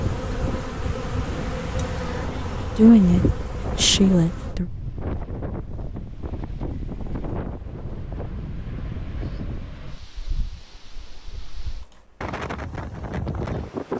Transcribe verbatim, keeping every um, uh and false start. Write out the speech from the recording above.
Doing it, she let the